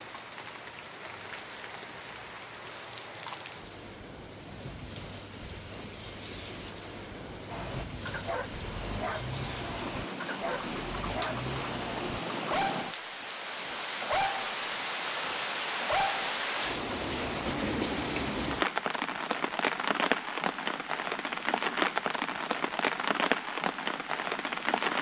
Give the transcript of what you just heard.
(no speech)